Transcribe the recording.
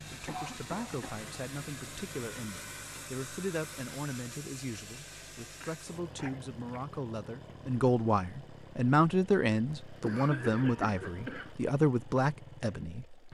The Turkish tobacco pipes had nothing particular in them. They were fitted up and ornamented as usual, with flexible tubes of Morocco leather and gold wire, and mounted at their ends, the one of them with ivory, the other with black ebony,